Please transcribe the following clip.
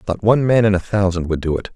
Not 1 man in 1,000 would do it.